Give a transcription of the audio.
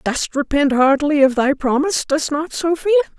Dost repent heartily of thy promise, dost not, Sophie?